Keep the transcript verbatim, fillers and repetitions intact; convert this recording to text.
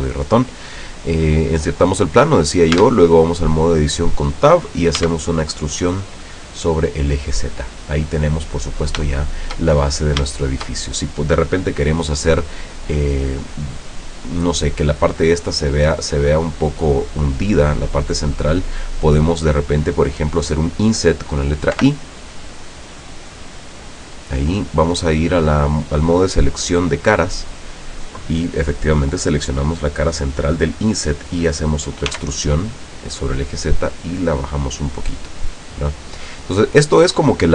y ratón. Eh, insertamos el plano, decía yo, luego vamos al modo de edición con Tab y hacemos una extrusión sobre el eje Z. Ahí tenemos por supuesto ya la base de nuestro edificio. Si de repente queremos hacer eh, no sé, que la parte esta se vea, se vea un poco hundida, la parte central, podemos de repente por ejemplo hacer un inset con la letra I. Ahí vamos a ir a la, al modo de selección de caras y efectivamente seleccionamos la cara central del inset y hacemos otra extrusión sobre el eje Z y la bajamos un poquito, ¿verdad? Entonces esto es como que la